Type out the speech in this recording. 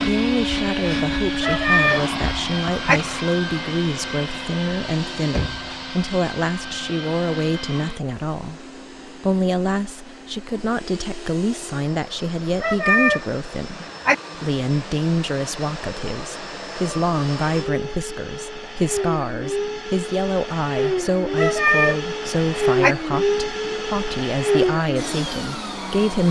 The only shadow of a hope she had was that she might by slow degrees grow thinner and thinner, until at last she wore away to nothing at all. Only alas, she could not detect the least sign that she had yet begun to grow thinner. The dangerous walk of his long, vibrant whiskers, his scars, his yellow eye, so ice-cold, so fire-hot, haughty as the eye of Satan, gave him